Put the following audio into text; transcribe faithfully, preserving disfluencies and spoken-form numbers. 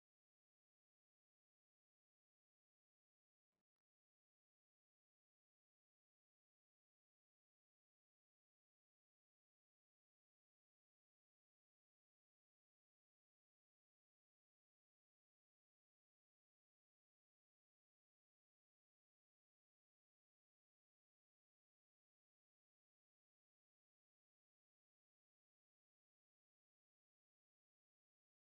(no speech)